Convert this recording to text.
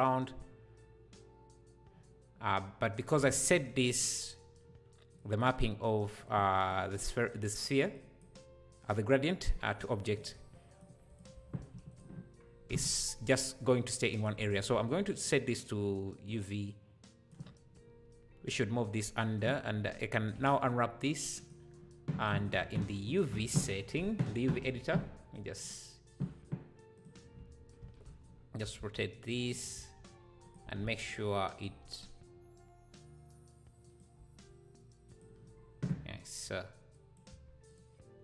around. But because I set this, the mapping of the sphere, the gradient to object, is just going to stay in one area. So I'm going to set this to UV. We should move this under, and I can now unwrap this. And in the UV setting, the UV editor, just rotate this and make sure it. Yes, sir.